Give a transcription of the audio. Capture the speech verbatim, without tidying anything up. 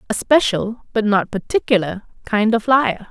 a special but not particular kind of liar.